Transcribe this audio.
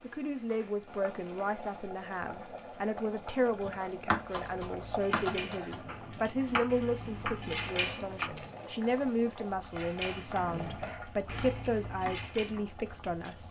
The kudu's leg was broken right up in the ham, and it was a terrible handicap for an animal so big and heavy, but his nimbleness and quickness were astonishing. She never moved a muscle or made a sound, but kept those eyes steadily fixed on us,